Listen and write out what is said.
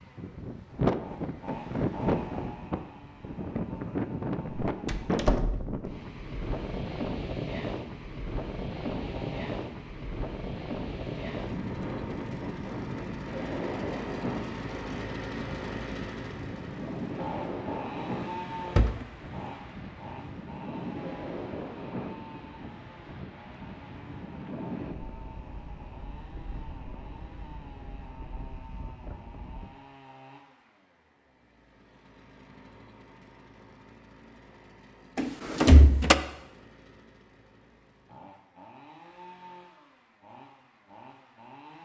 (no speech)